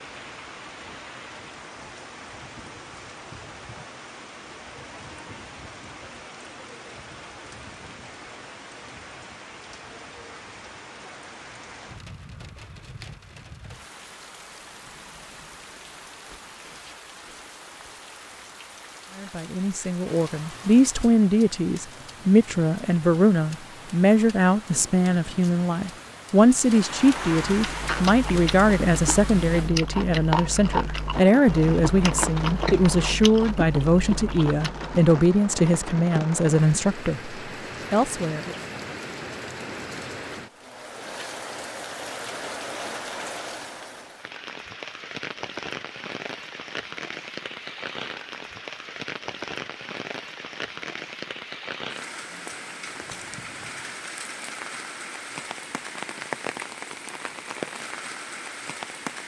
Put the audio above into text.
By any single organ. These twin deities, Mitra and Varuna, measured out the span of human life. One city's chief deity might be regarded as a secondary deity at another center. At Eridu, as we have seen, it was assured by devotion to Ea and obedience to his commands as an instructor. Elsewhere,